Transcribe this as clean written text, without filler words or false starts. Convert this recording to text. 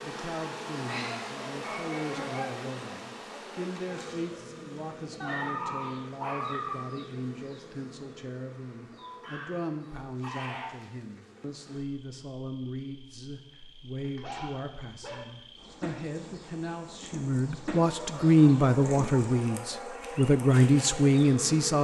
The cloud kingdoms, their colors are lovely. In their faiths, raucous monotone, loud with gaudy angels, tinsel cherubim. A drum pounds out the hymn. Endlessly the solemn reeds wave to our passing. Ahead the canal shimmered, blotched green by the water weeds, with a grindy swing and seesaw